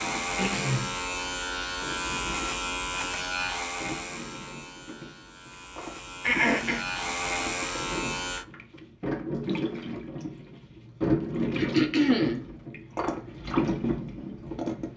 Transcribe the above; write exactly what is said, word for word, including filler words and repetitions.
(no speech)